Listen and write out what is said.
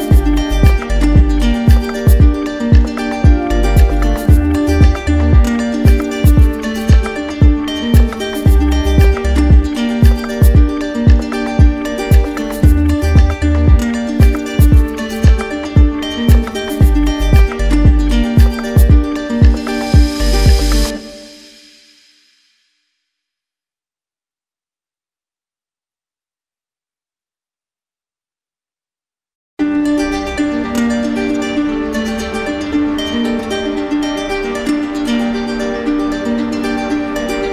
(no speech)